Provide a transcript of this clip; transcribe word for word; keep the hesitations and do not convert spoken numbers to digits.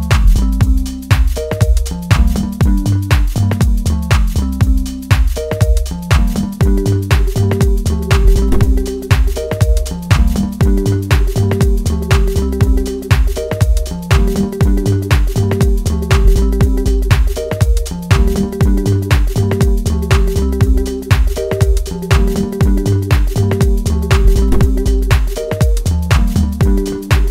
(no speech)